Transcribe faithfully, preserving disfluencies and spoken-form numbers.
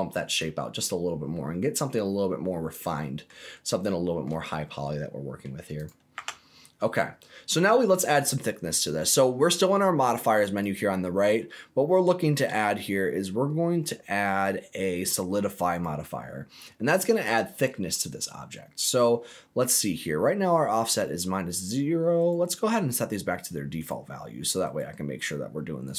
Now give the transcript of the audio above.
bump that shape out just a little bit more and get something a little bit more refined, something a little bit more high poly that we're working with here. Okay, so now we let's add some thickness to this. So we're still in our modifiers menu here on the right. What we're looking to add here is we're going to add a solidify modifier, and that's going to add thickness to this object. So let's see here. Right now our offset is minus zero. Let's go ahead and set these back to their default values so that way I can make sure that we're doing this